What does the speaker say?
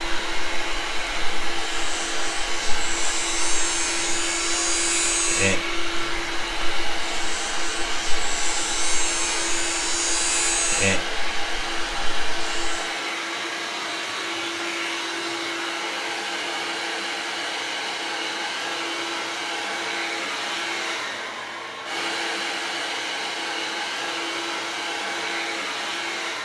(no speech)